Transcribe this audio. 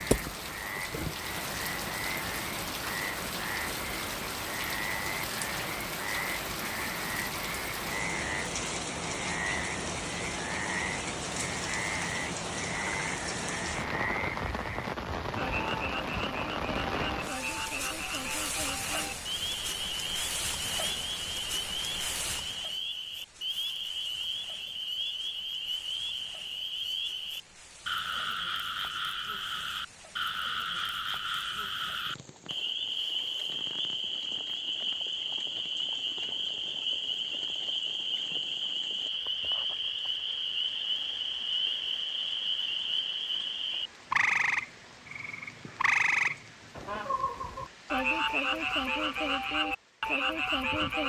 Cover.